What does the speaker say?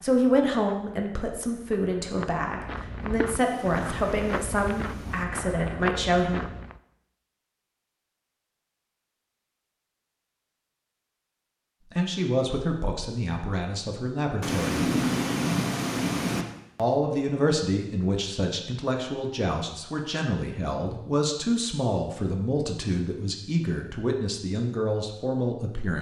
So he went home and put some food into a bag, and then set forth, hoping that some accident might show him and she was with her books and the apparatus of her laboratory. All of the university in which such intellectual jousts were generally held was too small for the multitude that was eager to witness the young girl's formal appearance.